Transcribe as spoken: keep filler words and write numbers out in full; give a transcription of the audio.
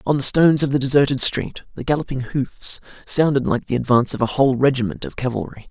On the stones of the deserted street, the galloping hoofs sounded like the advance of a whole regiment of cavalry.